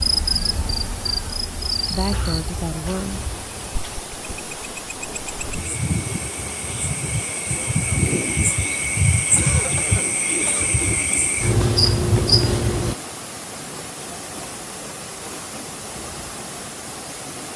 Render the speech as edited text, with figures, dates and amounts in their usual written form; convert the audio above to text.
Backbird without a word.